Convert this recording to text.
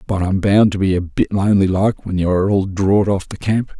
but I'm bound to be a bit lonely like when you're all drawed off the camp.